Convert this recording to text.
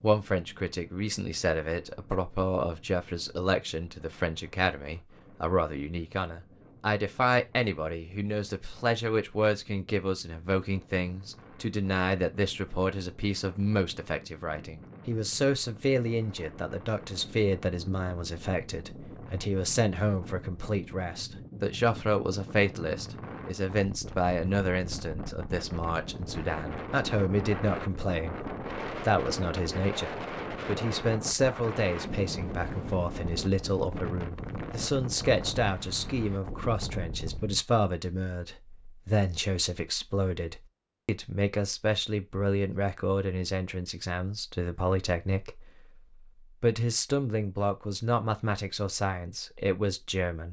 One French critic recently said of it, apropos of Joffre's election to the French Academy, a rather unique honor, "I defy anybody who knows the pleasure which words can give us in evoking things, to deny that this report is a piece of most effective writing." He was so severely injured that the doctors feared that his mind was affected, and he was sent home for a complete rest. That Joffre was a fatalist is evinced by another instance of this march in Sudan. At home he did not complain. That was not his nature, but he spent several days pacing back and forth in his little upper room. The son sketched out a scheme of cross trenches, but his father demurred. Then Joseph exploded. He'd make a specially brilliant record in his entrance exams to the Polytechnic. But his stumbling block was not mathematics or science, it was German.